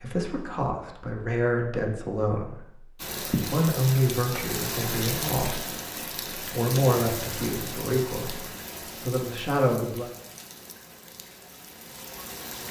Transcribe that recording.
If this were caused by rare, dense alone, one only virtue simply off, or more or less diffused or equal, so that the shadow of the black